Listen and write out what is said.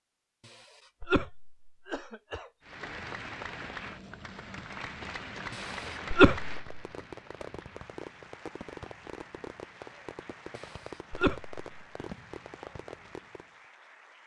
(no speech)